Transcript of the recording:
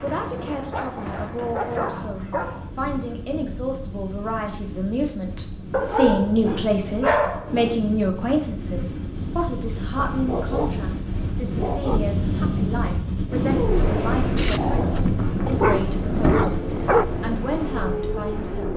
Without a care to trouble her abroad or at home, finding inexhaustible varieties of amusement, seeing new places, making new acquaintances, what a disheartening contrast did Cecilia's happy life present to the life of her friend. His way to the post office, and went out by himself.